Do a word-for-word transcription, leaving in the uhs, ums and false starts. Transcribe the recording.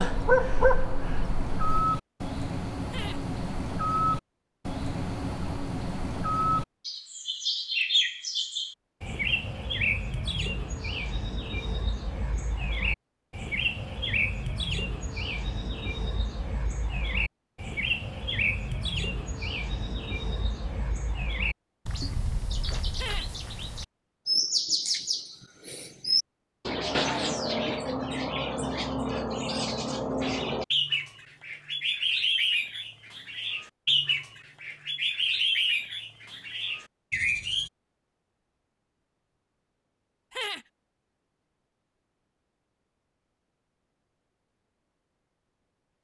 (no speech)